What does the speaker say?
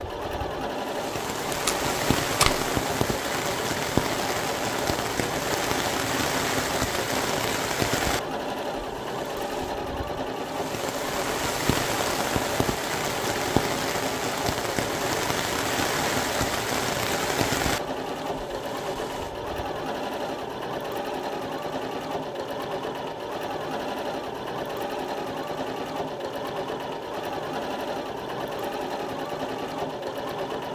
(no speech)